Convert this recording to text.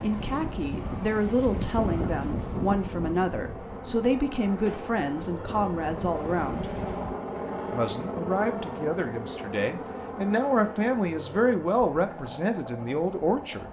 In khaki there is little telling them one from another, so they became good friends and comrades all around. Muslin arrived together yesterday, and now our family is very well represented in the old orchard.